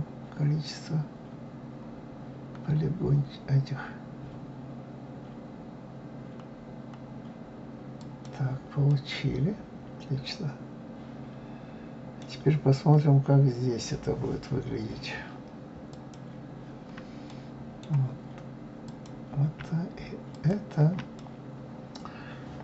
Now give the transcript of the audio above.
количество этих. Так, получили. Отлично. Теперь посмотрим, как здесь это будет выглядеть. Вот. Это и это.